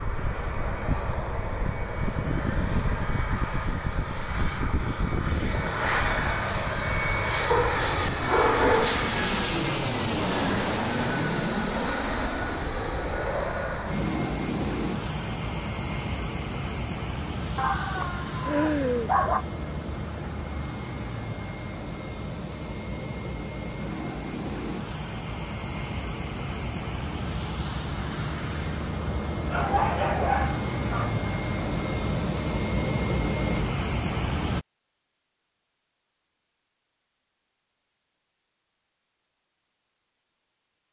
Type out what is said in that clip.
(no speech)